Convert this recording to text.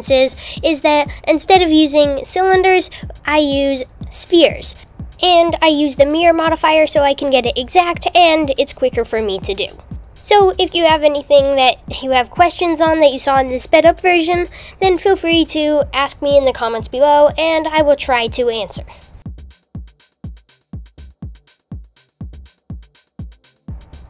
is that instead of using cylinders, I use spheres. And I use the mirror modifier so I can get it exact, and it's quicker for me to do. So if you have anything that you have questions on that you saw in the sped up version, then feel free to ask me in the comments below, and I will try to answer.